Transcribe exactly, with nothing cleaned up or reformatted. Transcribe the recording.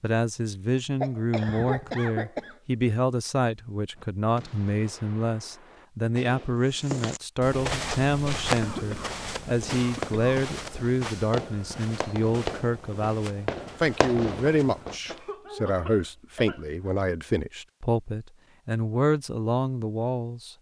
But as his vision grew more clear, he beheld a sight which could not amaze him less than the apparition that startled Tam O'Shanter as he glared through the darkness into the old kirk of Alloway. "Thank you very much," said our host faintly when I had finished. Pulpit and words along the walls